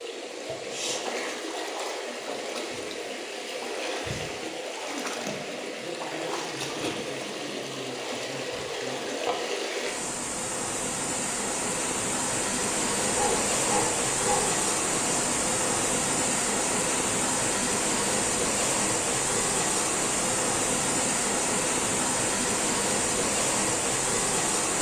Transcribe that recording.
(no speech)